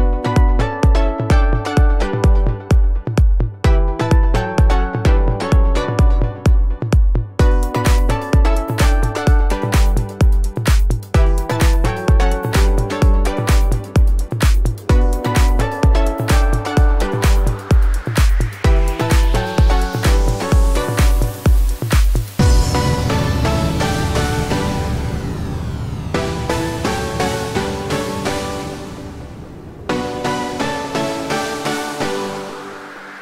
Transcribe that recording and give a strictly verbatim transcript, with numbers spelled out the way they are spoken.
(no speech)